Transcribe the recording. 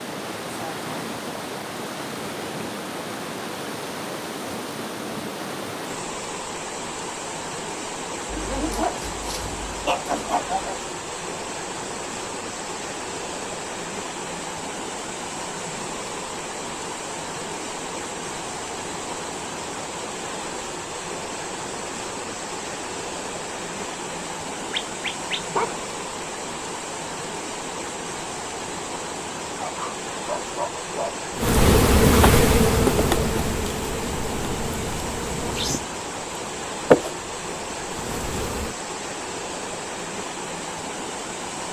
(no speech)